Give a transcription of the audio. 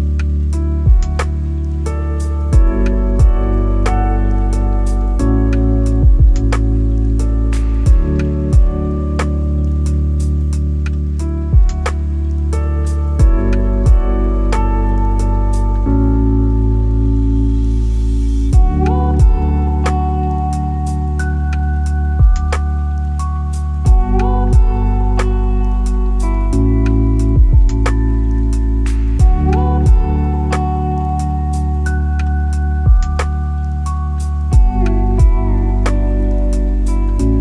(no speech)